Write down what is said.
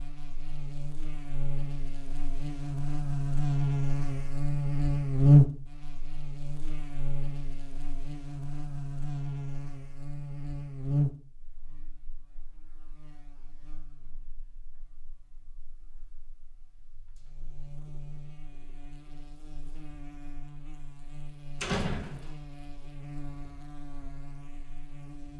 (no speech)